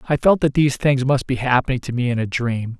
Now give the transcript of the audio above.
I felt that these things must be happening to me in a dream.